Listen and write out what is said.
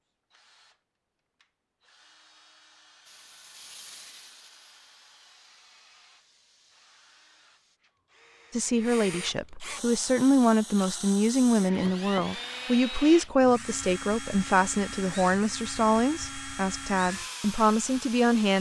To see her ladyship, who is certainly one of the most amusing women in the world. "Will you please coil up the stake rope and fasten it to the horn, Mr. Stallings?" asked Tad, and promising to be on hand